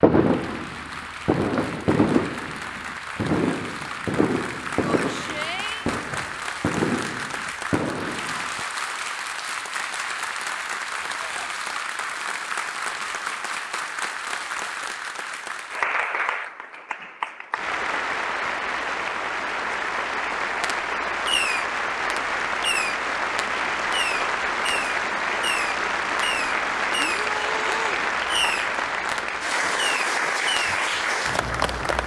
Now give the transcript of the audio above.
(no speech)